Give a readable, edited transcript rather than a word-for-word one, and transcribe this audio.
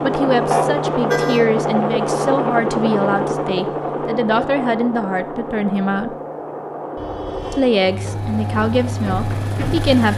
but he wept such big tears and begged so hard to be allowed to stay that the doctor hadn't the heart to turn him out. To lay eggs, and the cow gives milk, he can have